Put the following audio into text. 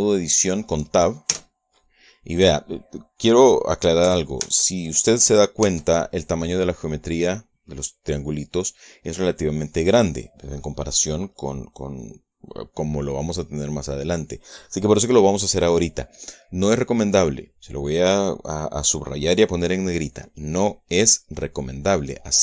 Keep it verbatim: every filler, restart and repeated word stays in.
edición con Tab. Y vea, quiero aclarar algo. Si usted se da cuenta, el tamaño de la geometría de los triangulitos es relativamente grande en comparación con, con como lo vamos a tener más adelante. Así que por eso que lo vamos a hacer ahorita. No es recomendable. Se lo voy a, a, a subrayar y a poner en negrita. No es recomendable hacer